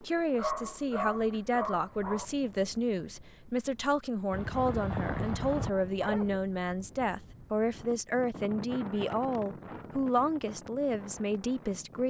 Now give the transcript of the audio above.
Curious to see how Lady Dedlock would receive this news, Mr. Tulkinghorn called on her and told her of the unknown man's death. For if this earth indeed be all, who longest lives may deepest grieve.